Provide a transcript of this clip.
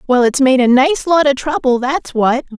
Well, it's made a nice lot of trouble, that's what.